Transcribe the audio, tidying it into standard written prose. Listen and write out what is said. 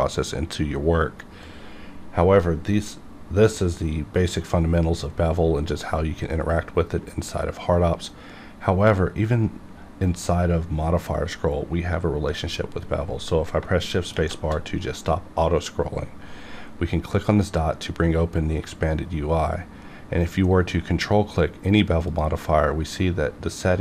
process into your work. However, this is the basic fundamentals of Bevel and just how you can interact with it inside of HardOps. However, even inside of modifier scroll, we have a relationship with Bevel. So if I press Shift Spacebar to just stop auto scrolling, we can click on this dot to bring open the expanded UI. And if you were to control click any Bevel modifier, we see that the setting